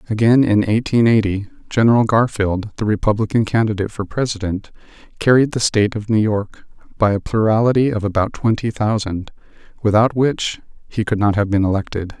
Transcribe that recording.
Again in 1880, General Garfield, the Republican candidate for president, carried the state of New York by a plurality of about 20,000, without which he could not have been elected.